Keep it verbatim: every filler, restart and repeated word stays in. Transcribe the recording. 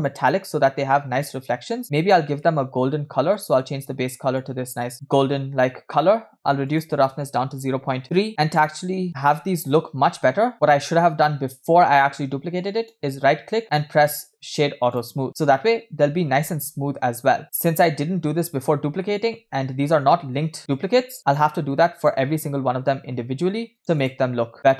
metallic so that they have nice reflections. Maybe I'll give them a golden color. So I'll change the base color to this nice golden like color. I'll reduce the roughness down to zero point three, and to actually have these look much better, what I should have done before I actually duplicated it is right click and press shade auto smooth, so that way they'll be nice and smooth as well. Since I didn't do this before duplicating and these are not linked duplicates, I'll have to do that for every single one of them individually to make them look better.